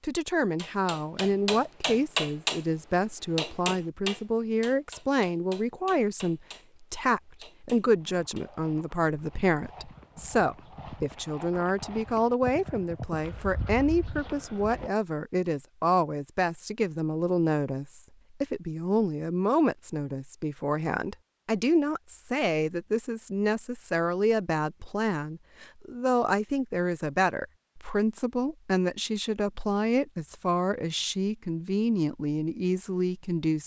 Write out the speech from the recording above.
To determine how and in what cases it is best to apply the principle here explained will require some tact and good judgment on the part of the parent. So, if children are to be called away from their play for any purpose whatever, it is always best to give them a little notice, if it be only a moment's notice beforehand. I do not say that this is necessarily a bad plan, though I think there is a better principle, and that she should apply it as far as she conveniently and easily can do